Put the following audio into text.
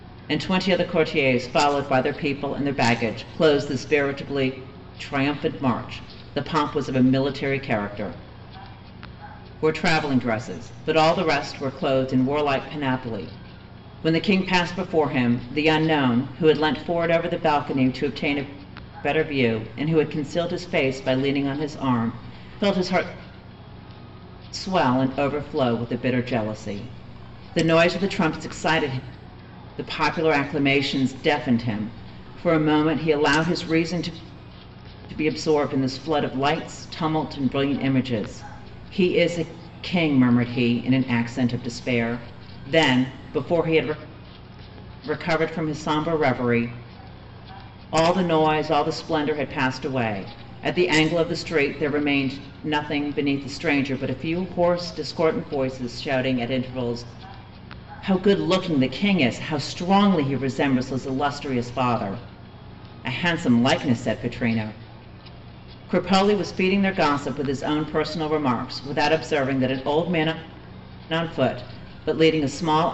and 20 other courtiers, followed by their people and their baggage, closed this veritably triumphant march. The pomp was of a military character. Wore traveling dresses, but all the rest were clothed in warlike panoply. When the king passed before him, the unknown, who had leant forward over the balcony to obtain a better view, and who had concealed his face by leaning on his arm, felt his heart swell and overflow with a bitter jealousy. The noise of the trumpets excited him. The popular acclamations deafened him. For a moment he allowed his reason to be absorbed in this flood of lights, tumult, and brilliant images. "He is a king," murmured he in an accent of despair. Then, before he had recovered from his somber reverie, all the noise, all the splendor had passed away. At the angle of the street there remained nothing beneath the stranger but a few hoarse, discordant voices shouting at intervals, "How good-looking the king is! How strongly he resembles his illustrious father!" "A handsome likeness," said Pittrino. Cropoli was feeding their gossip with his own personal remarks, without observing that an old man on foot, but leading a small